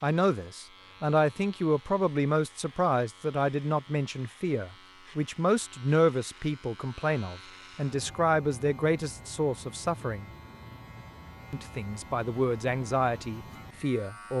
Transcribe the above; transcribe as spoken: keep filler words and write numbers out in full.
I know this, and I think you were probably most surprised that I did not mention fear, which most nervous people complain of and describe as their greatest source of suffering. Things by the words anxiety, fear, or